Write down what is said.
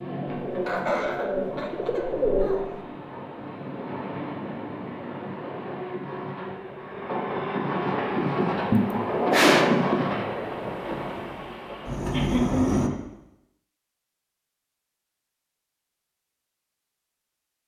(no speech)